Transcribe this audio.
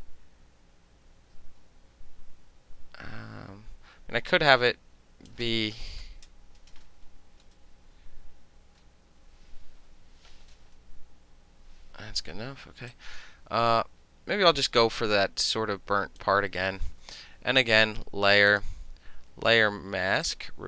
And I could have it be that's good enough. Okay. Maybe I'll just go for that sort of burnt part again. And again, layer mask,